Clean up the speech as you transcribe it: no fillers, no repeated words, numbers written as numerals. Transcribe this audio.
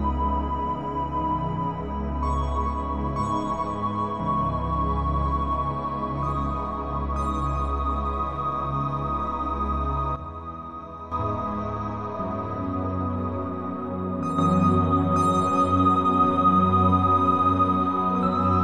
(no speech)